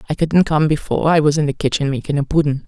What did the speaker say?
I couldn't come before. I was in the kitchen making a pudding.